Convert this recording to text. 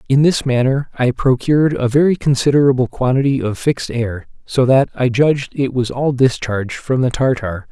In this manner, I procured a very considerable quantity of fixed air, so that I judged it was all discharged from the tartar,